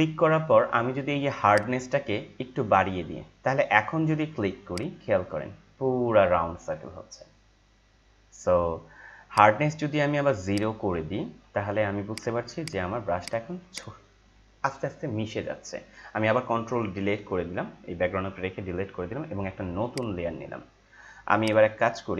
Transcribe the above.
Click করার পর আমি যদি এই হার্ডনেসটাকে একটু বাড়িয়ে দিই, তাহলে এখন যদি ক্লিক করি খেয়াল করেন পুরো রাউন্ড সার্কেল হচ্ছে। সো হার্ডনেস যদি আমি আবার 0 করে দিই, তাহলে আমি বুঝতে পারছি যে আমার ব্রাশটা এখন আস্তে আস্তে মিশে যাচ্ছে। আমি আবার কন্ট্রোল ডিলিট করে দিলাম, এই ব্যাকগ্রাউন্ডটা রেখে ডিলিট করে দিলাম এবং একটা নতুন লেয়ার নিলাম। আমি এবার এক কাজ করি,